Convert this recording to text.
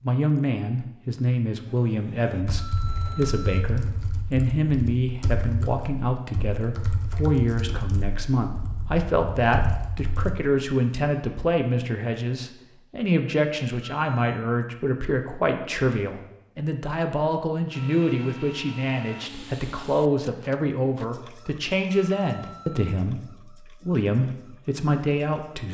My young man, his name is William Evans, is a baker, and him and me have been walking out together 4 years come next month. I felt that, the cricketers who intended to play Mr. Hedges, any objections which I might urge would appear quite trivial; and the diabolical ingenuity with which he managed, at the close of every over, to change his end. I said to him, "William, it's my day out to